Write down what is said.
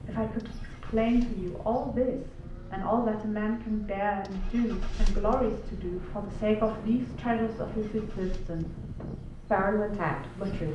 If I could explain to you all this, and all that a man can bear and do, and glories to do, for the sake of these treasures of his existence. Baron went out, muttering.